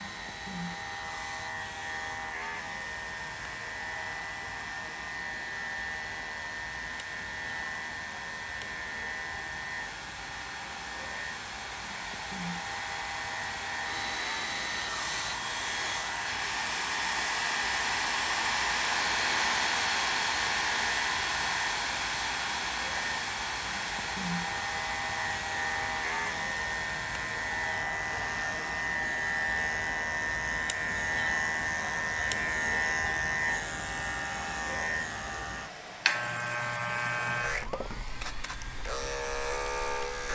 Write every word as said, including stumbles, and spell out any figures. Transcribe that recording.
(no speech)